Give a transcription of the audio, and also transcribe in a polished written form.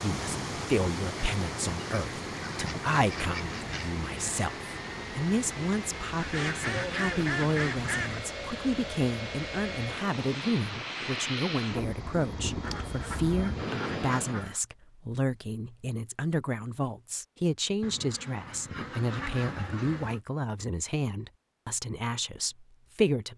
You must fill your penance on Earth till I come for you myself. And this once populous and happy royal residence quickly became an uninhabited ruin, which no one dared approach, for fear of the basilisk lurking in its underground vaults. He had changed his dress and had a pair of blue-white gloves in his hand, dust and ashes, figuratively.